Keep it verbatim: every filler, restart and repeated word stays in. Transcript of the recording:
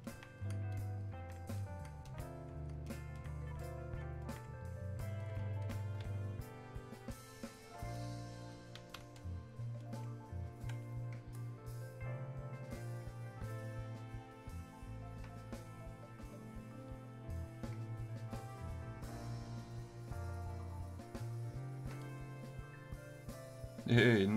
Ei,